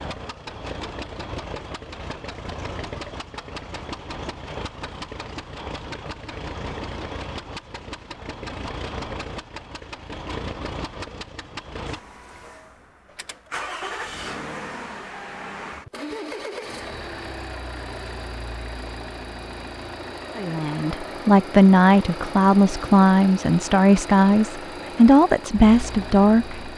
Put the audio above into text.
Like the night of cloudless climes and starry skies, and all that's best of dark